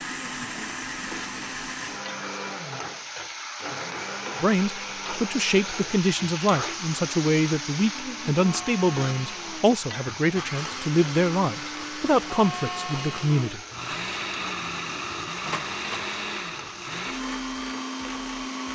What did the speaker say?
Brains put to shape the conditions of life in such a way that the weak and unstable brains also have a greater chance to live their lives without conflicts with the community.